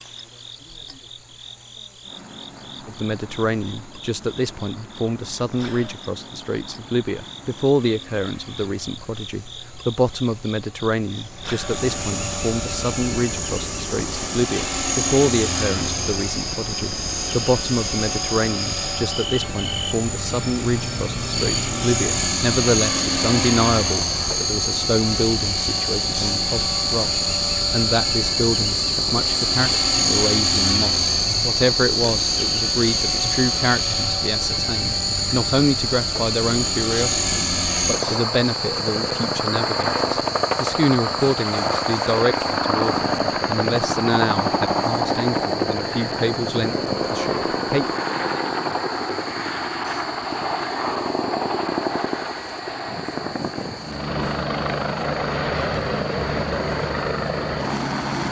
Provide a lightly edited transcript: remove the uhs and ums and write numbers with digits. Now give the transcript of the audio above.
of the Mediterranean, just at this point had formed a southern ridge across the Straits of Libya, before the occurrence of the recent prodigy. The bottom of the Mediterranean, just at this point had formed a southern ridge across the Straits of Libya, before the occurrence of the recent prodigy. The bottom of the Mediterranean, just at this point had formed a southern ridge across the Straits of Libya. Nevertheless, it was undeniable that there was a stone building situated on the top of the rock, and that this building had much the character of a Arabian mosque. Whatever it was agreed that its true character must be ascertained, not only to gratify their own curiosity, but for the benefit of all future navigators. The schooner accordingly was steered directly toward it, and in less than an hour had cast anchor within a few cables' length of the shore.